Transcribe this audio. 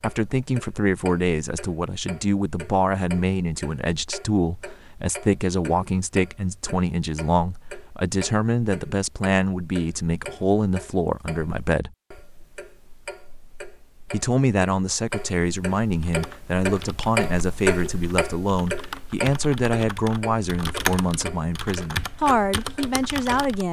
After thinking for 3 or 4 days as to what I should do with the bar I had made into an edged tool, as thick as a walking stick and 20 inches long, I determined that the best plan would be to make a hole in the floor under my bed. He told me that on the secretary's reminding him that I looked upon it as a favor to be left alone, he answered that I had grown wiser in the 4 months of my imprisonment. Hard, he ventures out again.